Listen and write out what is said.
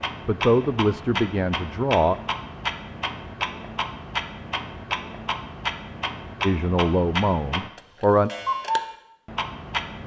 But though the blister began to draw, occasional low moan, or